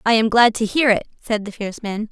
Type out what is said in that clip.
"I am glad to hear it," said the fierce man.